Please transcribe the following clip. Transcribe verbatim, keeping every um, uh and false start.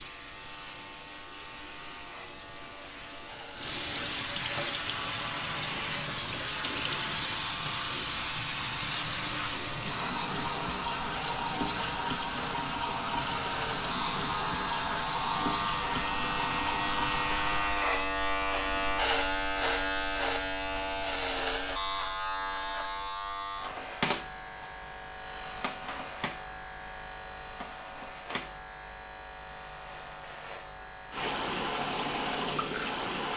(no speech)